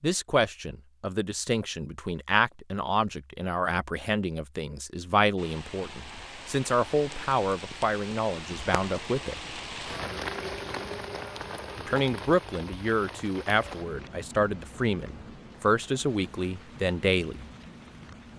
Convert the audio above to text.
This question of the distinction between act and object in our apprehending of things is vitally important, since our whole power of acquiring knowledge is bound up with it. Returning to Brooklyn a year or two afterward, I started the Freeman, first as a weekly, then daily.